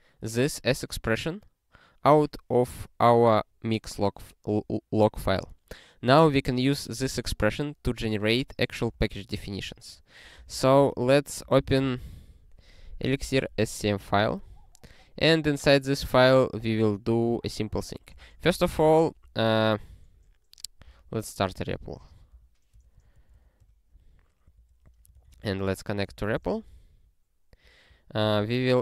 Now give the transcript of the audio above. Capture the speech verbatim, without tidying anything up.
this as expression out of our mix log, log file. Now we can use this expression to generate actual package definitions. So let's open Elixir S C M file, and inside this file we will do a simple thing. First of all, uh, let's start a R E P L, and let's connect to R E P L. Uh, we will